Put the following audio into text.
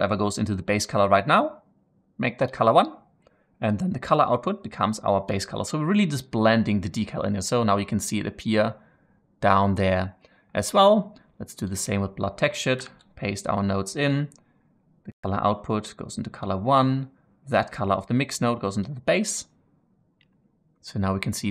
whatever goes into the base color right now, make that color 1. And then the color output becomes our base color. So we're really just blending the decal in here. So now you can see it appear down there as well. Let's do the same with blood textured. Paste our nodes in. The color output goes into color 1. That color of the mix node goes into the base. So now we can see